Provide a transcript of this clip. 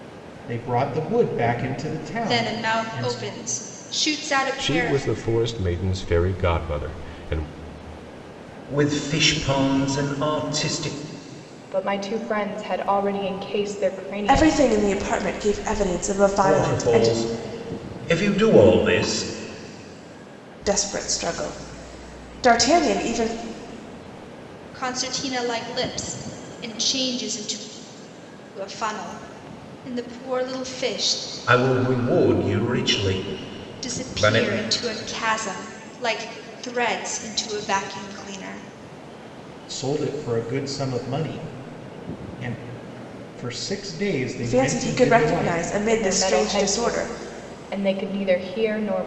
They brought the wood back into the town. Then a mouth opens, shoots out a pair. She was the forest maiden's fairy godmother, and with fish ponds and artistic. But my two friends had already encased their craniums. Everything in the apartment gave evidence of a violent and... If you do all this... desperate struggle. D'Artagnan even... Concertina-like lips, and changes into a funnel. And the poor little fish... I will reward you richly. Disappear into a chasm, like threads into a vacuum cleaner. Sold it for a good sum of money. And for 6 days they fancied he could recognize amid this strange disorder. And they could neither hear nor